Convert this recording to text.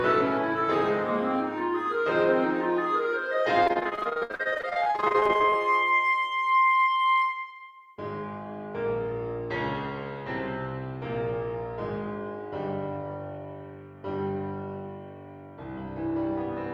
(no speech)